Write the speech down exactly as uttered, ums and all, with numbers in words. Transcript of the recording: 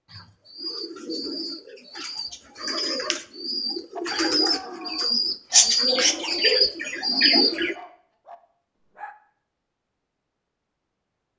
(no speech)